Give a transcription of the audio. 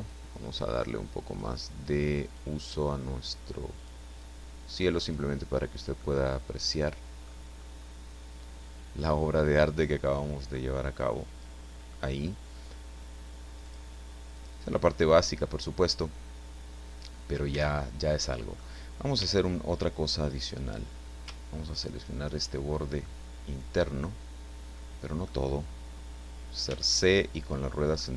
Vamos a darle un poco más de uso a nuestro cielo, simplemente para que usted pueda apreciar la obra de arte que acabamos de llevar a cabo ahí. Esa es la parte básica, por supuesto, pero ya es algo. Vamos a hacer otra cosa adicional. Vamos a seleccionar este borde interno, pero no todo. Hacer C y con la rueda